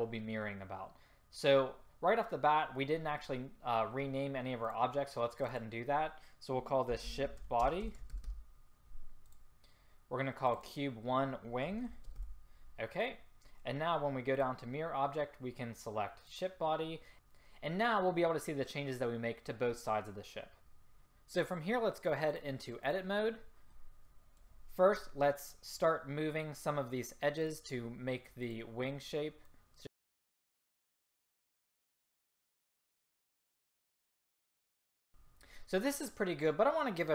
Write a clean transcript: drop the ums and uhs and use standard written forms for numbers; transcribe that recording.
we'll be mirroring about. So right off the bat, we didn't actually rename any of our objects, so let's go ahead and do that. So we'll call this ship body. We're going to call cube 1 wing. Okay, and now when we go down to mirror object, we can select ship body, and now we'll be able to see the changes that we make to both sides of the ship. So from here, let's go ahead into edit mode. First, let's start moving some of these edges to make the wing shape. So this is pretty good, but I want to give it